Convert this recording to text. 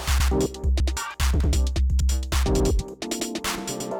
(no speech)